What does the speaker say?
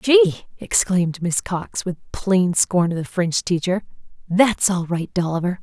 "Gee!" exclaimed Miss Cox with plain scorn of the French teacher. "That's all right, Dolliver.